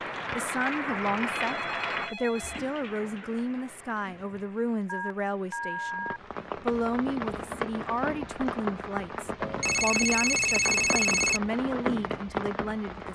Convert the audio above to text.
The sun had long set, but there was still a rosy gleam in the sky over the ruins of the railway station. Below me was the city already twinkling with lights, while beyond it stretched the plains for many a league until they blended with the